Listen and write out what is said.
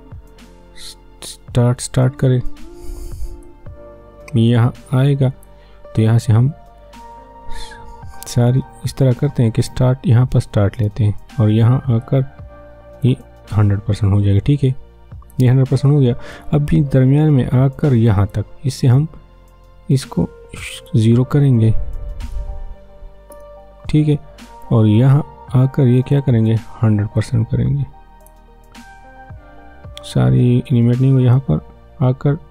Start करें, यहाँ आएगा तो यहाँ से हम सारी इस तरह करते हैं कि स्टार्ट, यहाँ पर स्टार्ट लेते हैं और यहाँ आकर ये 100% हो जाएगा। ठीक है, ये 100% हो गया। अब भी दरमियान में आकर यहाँ तक, इससे हम इसको 0 करेंगे। ठीक है, और यहाँ आकर ये क्या करेंगे, 100% करेंगे। सारी एनिमेट नहीं हो, यहाँ पर आकर